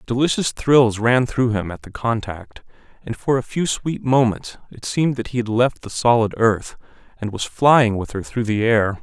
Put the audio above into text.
Delicious thrills ran through him at the contact, and for a few sweet moments it seemed that he had left the solid earth and was flying with her through the air.